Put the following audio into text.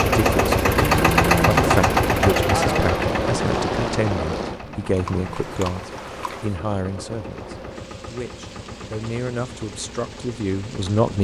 ridiculous. By the fact which Mrs. Packard has had to contend with, he gave me a quick glance. In hiring servants, which, though near enough to obstruct the view, was not